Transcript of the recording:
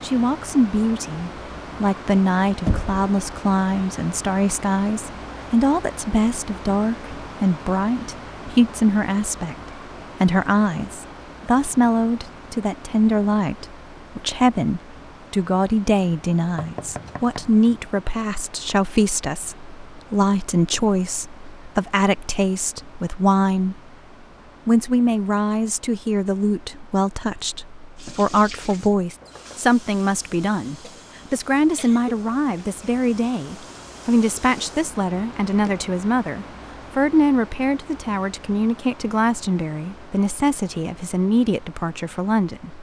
She walks in beauty, like the night of cloudless climes and starry skies, and all that's best of dark and bright peaks in her aspect, and her eyes, thus mellowed to that tender light, which heaven to gaudy day denies. What neat repast shall feast us, light and choice, of Attic taste with wine, whence we may rise to hear the lute well touched, or artful voice. Something must be done. This Grandison might arrive this very day. Having dispatched this letter and another to his mother, Ferdinand repaired to the Tower to communicate to Glastonbury the necessity of his immediate departure for London.